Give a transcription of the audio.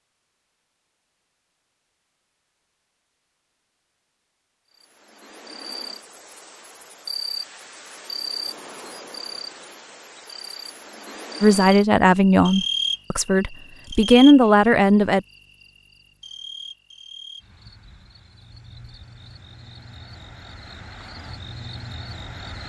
Resided at Avignon, Oxford, began in the latter end of